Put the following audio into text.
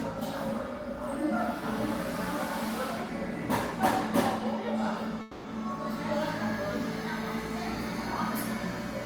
(no speech)